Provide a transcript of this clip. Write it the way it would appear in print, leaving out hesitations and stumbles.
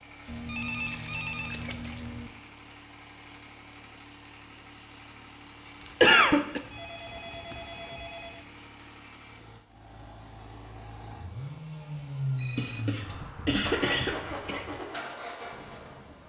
(no speech)